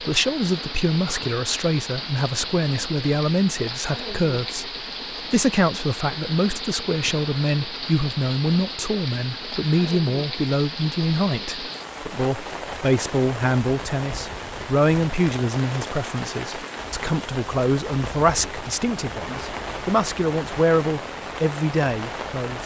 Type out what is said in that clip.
The shoulders of the pure muscular are straighter and have a squareness where the alimentives have curves. This accounts for the fact that most of the square-shouldered men you have known were not tall men, but medium or below medium in height. Football, baseball, handball, tennis, rowing and pugilism are his preferences. It's comfortable clothes and thoracic distinctive ones. The muscular wants wearable, everyday clothes.